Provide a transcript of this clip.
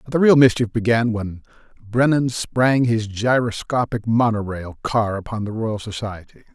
The real mischief began when Brennan sprang his gyroscopic monorail car upon the Royal Society.